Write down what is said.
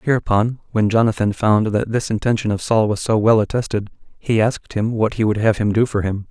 Hereupon, when Jonathan found that this intention of Saul was so well attested, he asked him what he would have him do for him.